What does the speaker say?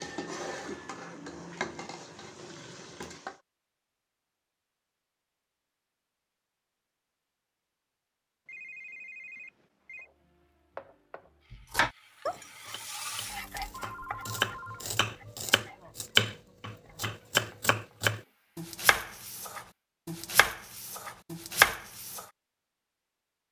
(no speech)